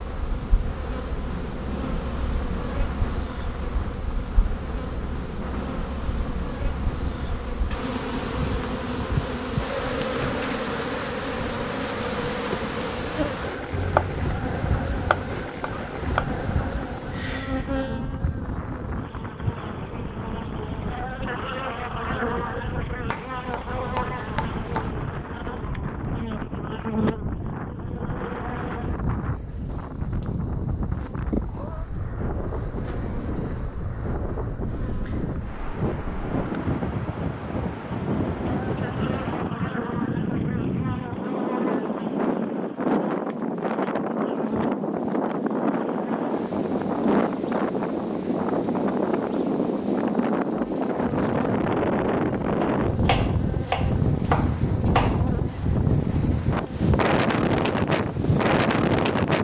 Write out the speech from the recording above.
(no speech)